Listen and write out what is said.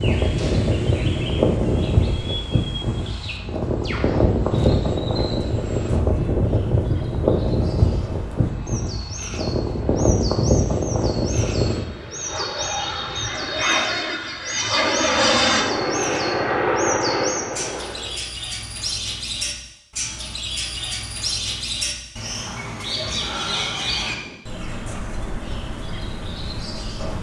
(no speech)